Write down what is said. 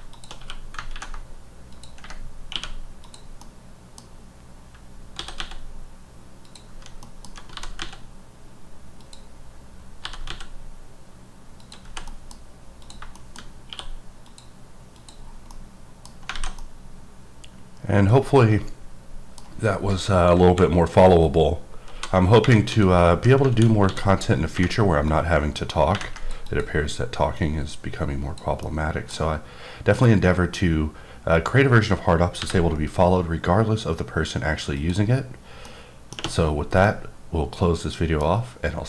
And hopefully that was a little bit more followable. I'm hoping to be able to do more content in the future where I'm not having to talk. It appears that talking is becoming more problematic. So I definitely endeavor to create a version of HardOps that's able to be followed regardless of the person actually using it. So with that, we'll close this video off, and I'll